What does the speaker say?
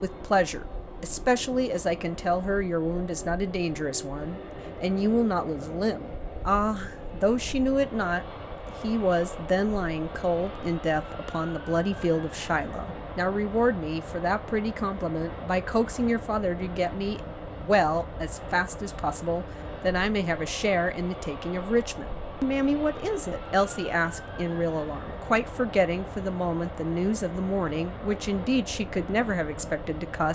With pleasure, especially as I can tell her your wound is not a dangerous one, and you will not lose a limb." Ah, though she knew it not, he was then lying cold in death upon the bloody field of Shiloh. "Now reward me for that pretty compliment by coaxing your father to get me well as fast as possible, that I may have a share in the taking of Richmond." "Mammy, what is it?" Elsie asked in real alarm, quite forgetting for the moment the news of the morning, which indeed she could never have expected to cause